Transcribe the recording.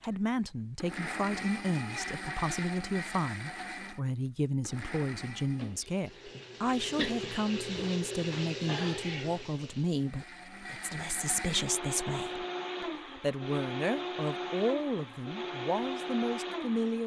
Had Manton taken fright in earnest at the possibility of fire, or had he given his employees a genuine scare? I should have come to you instead of making you two walk over to me, but it's less suspicious this way. That Werner, of all of them, was the most familiar